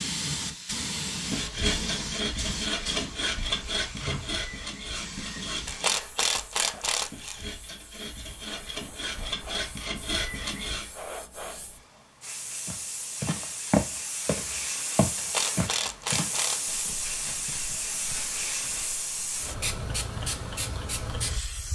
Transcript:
(no speech)